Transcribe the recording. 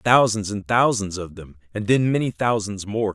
thousands and thousands of them, and then many thousands more